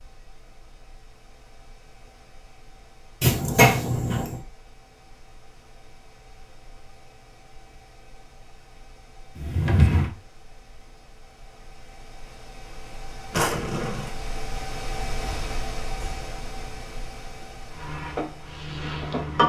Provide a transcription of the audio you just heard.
(no speech)